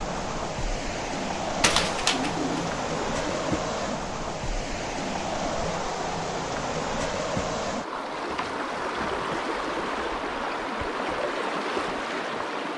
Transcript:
(no speech)